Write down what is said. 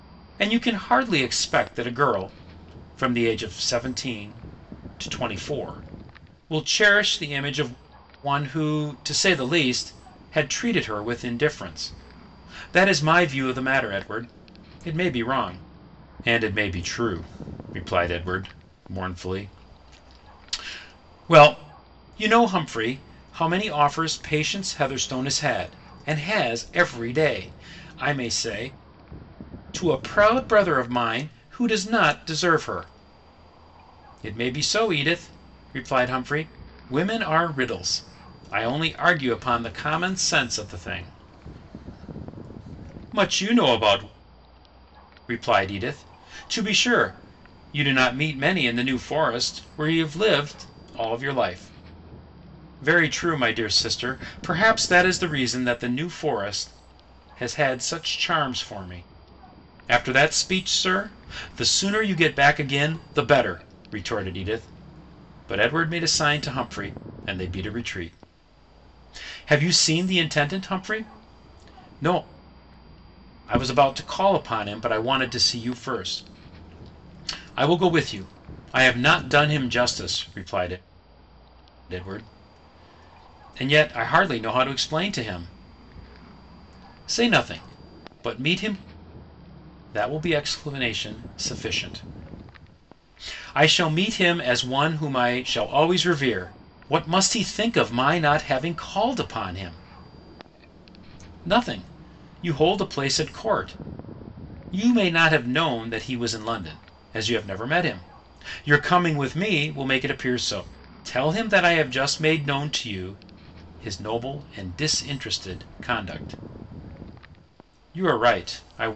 And you can hardly expect that a girl, from the age of 17 to 24, will cherish the image of one who, to say the least, had treated her with indifference. That is my view of the matter, Edward. It may be wrong." "And it may be true," replied Edward, mournfully. "Well, you know, Humphrey, how many offers Patience Heatherstone has had, and has every day, I may say, to a proud brother of mine who does not deserve her." "It may be so, Edith," replied Humphrey. "Women are riddles. I only argue upon the common sense of the thing." "Much you know about," replied Edith. "To be sure, you do not meet many in the New Forest, where you have lived all of your life." "Very true, my dear sister. Perhaps that is the reason that the New Forest has had such charms for me." "After that speech, sir, the sooner you get back again the better," retorted Edith. But Edward made a sign to Humphrey, and they beat a retreat. "Have you seen the intendant, Humphrey?" "No. I was about to call upon him, but I wanted to see you first." "I will go with you. I have not done him justice," replied Edward. "And yet I hardly know how to explain to him." "Say nothing, but meet him. That will be explanation sufficient." "I shall meet him as one whom I shall always revere. What must he think of my not having called upon him?" "Nothing. You hold a place at court. You may not have known that he was in London, as you have never met him. Your coming with me will make it appear so. Tell him that I have just made known to you his noble and disinterested conduct." "You are right. I